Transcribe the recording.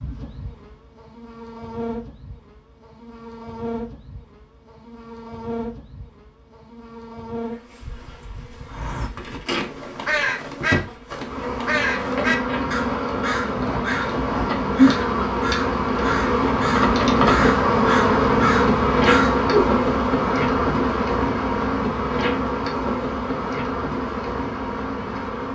(no speech)